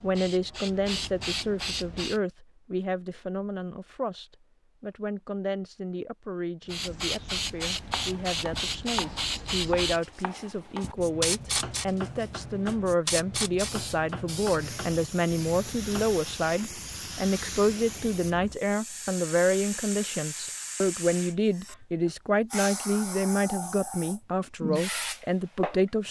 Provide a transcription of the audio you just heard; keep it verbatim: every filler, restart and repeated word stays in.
When it is condensed at the surface of the Earth, we have the phenomenon of frost, but when condensed in the upper regions of the atmosphere, we have that of snow. We weighed out pieces of equal weight and attached a number of them to the upper side of a board and as many more to the lower side, and exposed it to the night air under varying conditions. But when you did, it is quite likely they might have got me, after all, and the potatoes